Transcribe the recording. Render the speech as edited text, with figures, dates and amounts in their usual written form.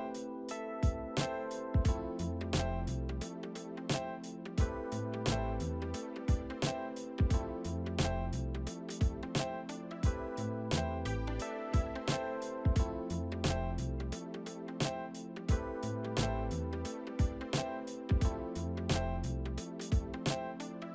(no speech)